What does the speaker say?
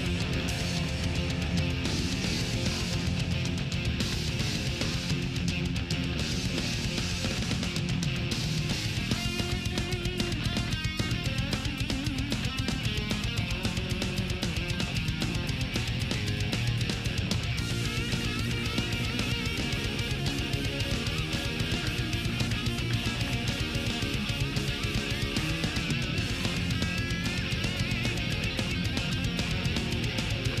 (no speech)